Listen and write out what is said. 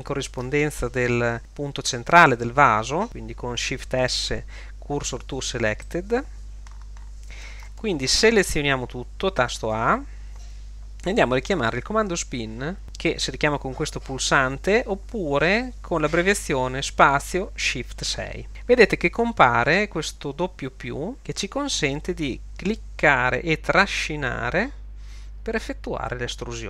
corrispondenza del punto centrale del vaso, quindi con Shift S, Cursor to Selected. Quindi selezioniamo tutto, tasto A, e andiamo a richiamare il comando spin, che si richiama con questo pulsante oppure con l'abbreviazione spazio Shift 6. Vedete che compare questo doppio + che ci consente di cliccare e trascinare per effettuare l'estrusione.